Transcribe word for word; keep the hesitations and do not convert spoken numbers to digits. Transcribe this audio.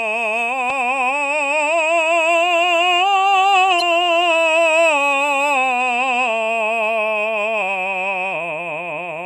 (no speech)